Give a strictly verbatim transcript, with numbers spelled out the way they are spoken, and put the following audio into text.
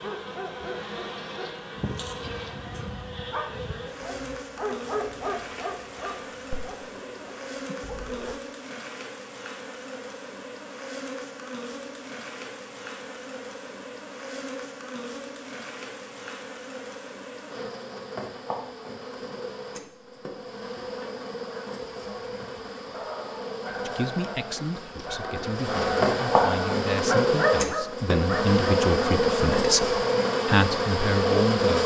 It gives me excellent hopes of getting behind and finding their simple base, then an individual creeper for Legacy, hat and pair of warm gloves